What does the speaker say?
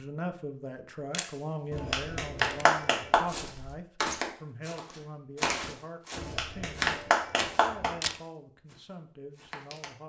enough of that truck along in there on a long pocket knife from Hell Columbia to Hartford, Tennessee. All that, all the consumptives and all the